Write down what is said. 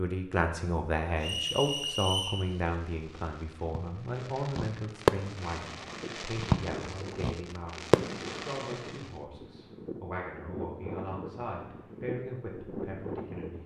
Judy glancing over the hedge, Oak saw coming down the incline before her an ornamental spring wagon, painted yellow and gaily mounted, drawn by 2 horses, a wagoner walking alongside, bearing a whip perpendicularly